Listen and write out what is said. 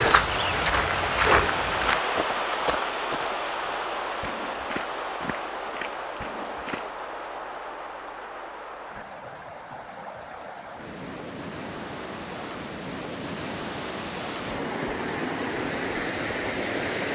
(no speech)